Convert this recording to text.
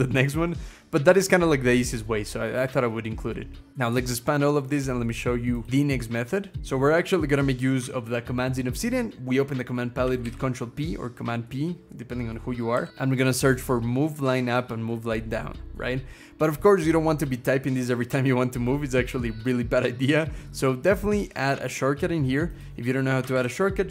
the next one, but that is kind of like the easiest way, so I thought I would include it. Now let's expand all of this and let me show you the next method. So we're actually going to make use of the commands in Obsidian. We open the command palette with Ctrl P or Command P, depending on who you are, and we're going to search for move line up and move line down, right? But of course you don't want to be typing this every time you want to move. It's actually a really bad idea. So definitely add a shortcut in here. If you don't know how to add a shortcut,